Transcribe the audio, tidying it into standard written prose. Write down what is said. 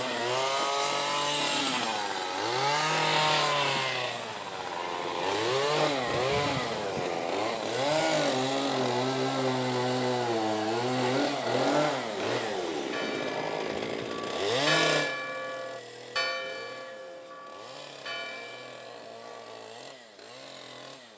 (no speech)